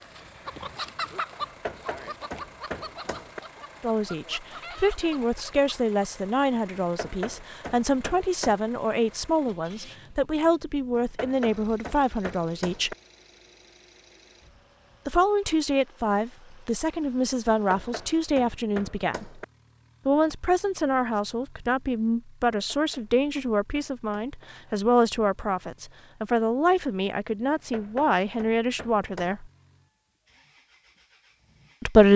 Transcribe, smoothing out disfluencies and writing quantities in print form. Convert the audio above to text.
$8 each, 15 worth scarcely less than $900 apiece, and some 27 or 8 smaller ones that we held to be worth in the neighborhood of $500 each. The following Tuesday at 5, the second of Mrs. Van Raffles's Tuesday afternoons began. The woman's presence in our household could not be but a source of danger to our peace of mind, as well as to our profits, and for the life of me I could not see why Henrietta should want her there. But